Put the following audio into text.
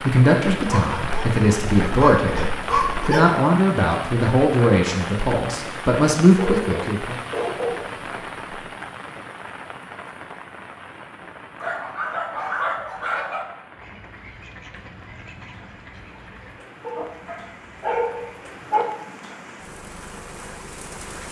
The conductor's baton, if it is to be authoritative, cannot wander about through the whole duration of the pulse, but must move quickly to